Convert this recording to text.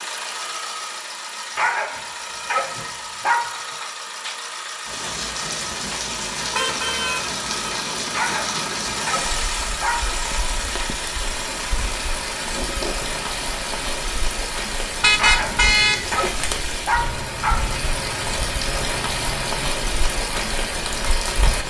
(no speech)